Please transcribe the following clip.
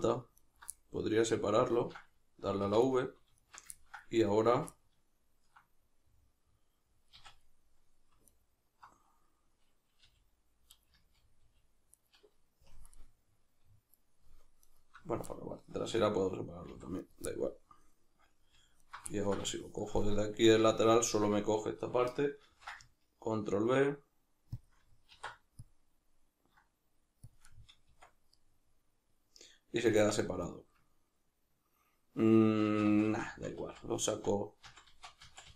podría separarlo, darle a la V y ahora bueno, por la parte trasera puedo separarlo también, da igual. Y ahora si lo cojo desde aquí del lateral solo me coge esta parte, control V, y se queda separado. Da igual, lo saco